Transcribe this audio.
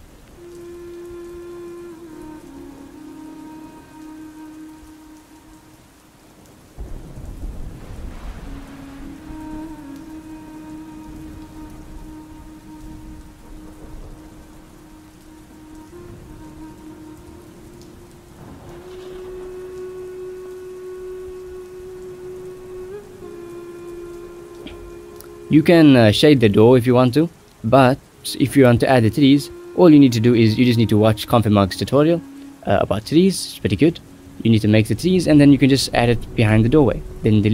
You can shade the door if you want to, but if you want to add the trees, all you need to do is you just need to watch Confirmag's tutorial about trees. It's pretty good. You need to make the trees and then you can just add it behind the doorway. Then